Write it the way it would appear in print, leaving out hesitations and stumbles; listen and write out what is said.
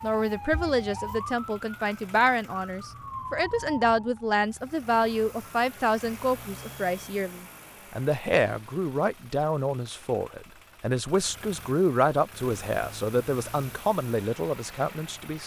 nor were the privileges of the temple confined to barren honors, for it was endowed with lands of the value of 5,000 kokus of rice yearly. And the hair grew right down on his forehead, and his whiskers grew right up to his hair, so that there was uncommonly little of his countenance to be